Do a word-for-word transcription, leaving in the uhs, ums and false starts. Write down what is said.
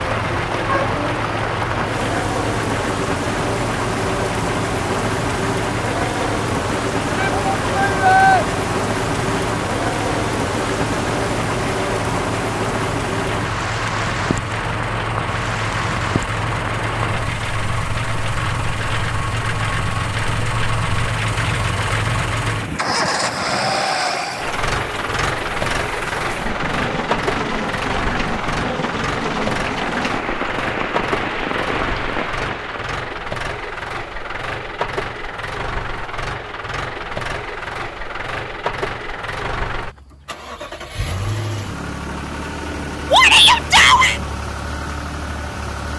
What are you doing?